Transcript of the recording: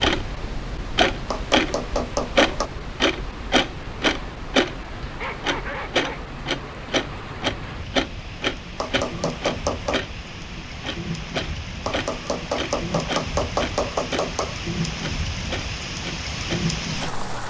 (no speech)